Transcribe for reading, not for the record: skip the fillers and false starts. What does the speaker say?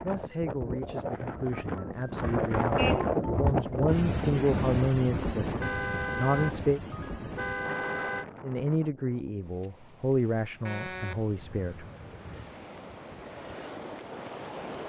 Thus Hegel reaches the conclusion that absolute reality forms one single harmonious system, not in space, in any degree evil, wholly rational, and wholly spiritual.